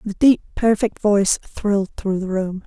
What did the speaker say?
The deep, perfect voice thrilled through the room.